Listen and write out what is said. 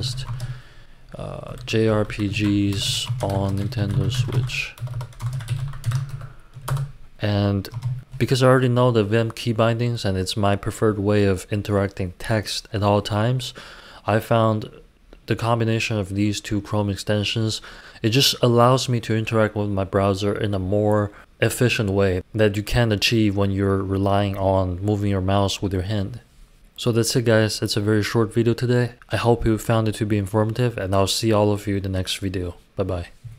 JRPGs on Nintendo Switch. And because I already know the Vim key bindings and it's my preferred way of interacting text at all times, I found the combination of these two Chrome extensions, it just allows me to interact with my browser in a more efficient way that you can't achieve when you're relying on moving your mouse with your hand. So that's it guys, it's a very short video today. I hope you found it to be informative and I'll see all of you in the next video. Bye bye.